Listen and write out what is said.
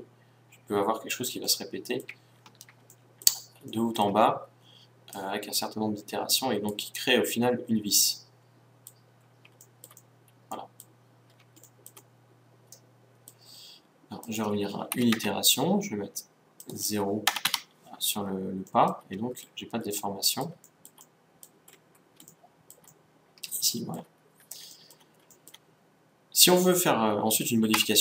je peux avoir quelque chose qui va se répéter de haut en bas avec un certain nombre d'itérations et donc qui crée au final une vis. Voilà. Alors, je vais revenir à une itération, je vais mettre 0 sur le pas et donc j'ai pas de déformation. Ici, voilà. Si on veut faire ensuite une modification